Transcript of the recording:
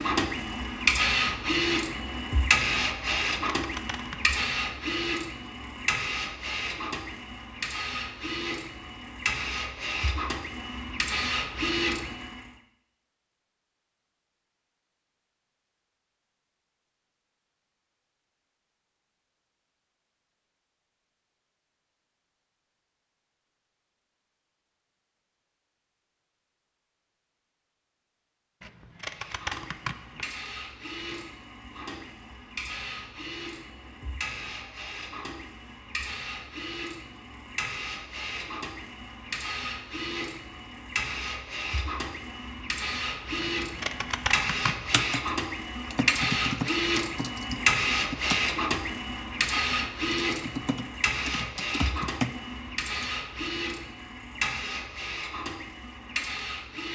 (no speech)